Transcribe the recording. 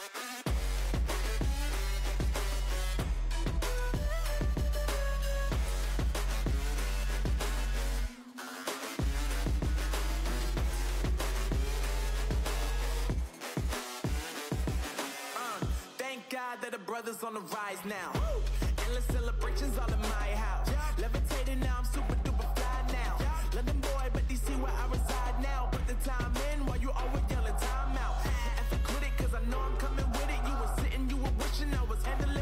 That the brothers on the rise now. Woo! Endless celebrations all in my house. Yeah. Levitating now, I'm super duper fly now. Yeah. London boy, but they see where I reside now. Put the time in while you always yelling time out. And for quit it, cause I know I'm coming with it. You were sitting, you were wishing I was handling